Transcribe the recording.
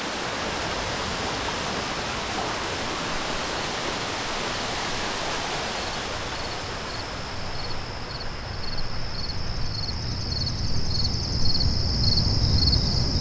(no speech)